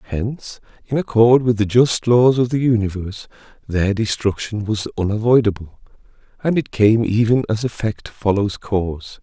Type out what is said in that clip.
Hence, in accord with the just laws of the universe, their destruction was unavoidable, and it came even as effect follows cause.